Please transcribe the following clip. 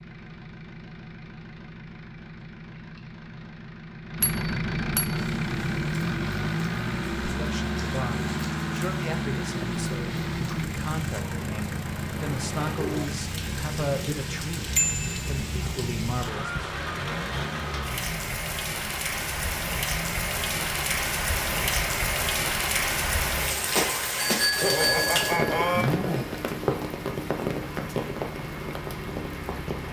Shortly after this episode, a contractor named Themistocles Kappa did a treat, an equally marvelous.